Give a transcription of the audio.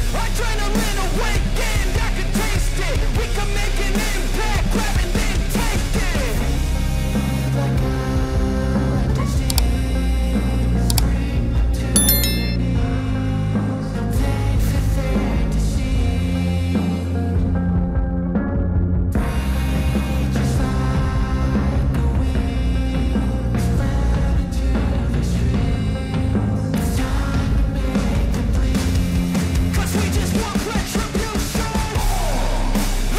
Adrenaline awakened, I can taste it. We can make an impact, grab and then take it.